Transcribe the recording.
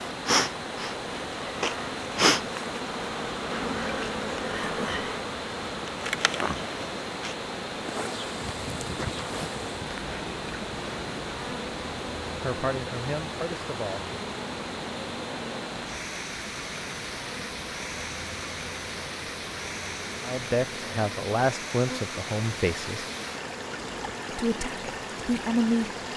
Her parting from him, hardest of all. I'll deck to have a last glimpse of the home faces. To attack the enemy